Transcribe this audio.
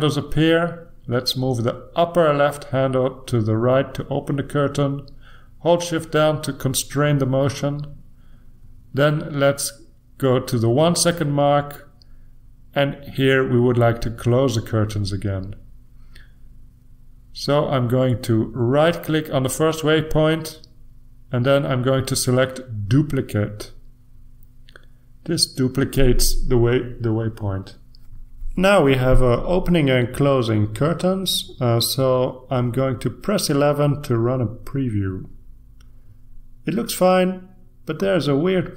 Shadows appear. Let's move the upper left hand to the right to open the curtain. Hold Shift down to constrain the motion. Then let's go to the 1 second mark. And here we would like to close the curtains again. So I'm going to right click on the first waypoint and then I'm going to select duplicate. This duplicates the waypoint. Now we have opening and closing curtains, so I'm going to press 11 to run a preview. It looks fine, but there's a weird